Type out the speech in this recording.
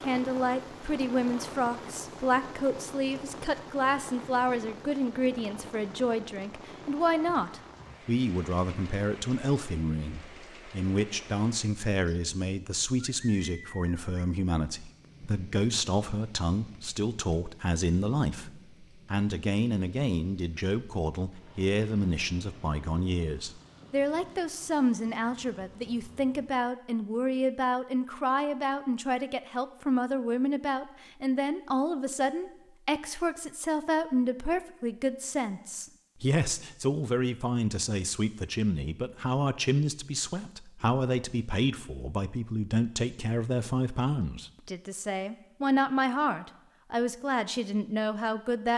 Candlelight, pretty women's frocks, black coat sleeves, cut glass and flowers are good ingredients for a joy drink, and why not? We would rather compare it to an elfin ring, in which dancing fairies made the sweetest music for infirm humanity. The ghost of her tongue still talked as in the life, and again did Job Caudle hear the monitions of bygone years. They're like those sums in algebra that you think about and worry about and cry about and try to get help from other women about, and then, all of a sudden, X works itself out into perfectly good sense. Yes, it's all very fine to say sweep the chimney, but how are chimneys to be swept? How are they to be paid for by people who don't take care of their £5? Did the say, why not my heart? I was glad she didn't know how good that